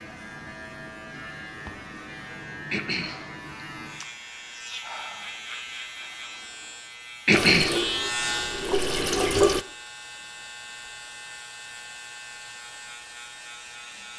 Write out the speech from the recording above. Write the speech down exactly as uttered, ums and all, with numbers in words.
(no speech)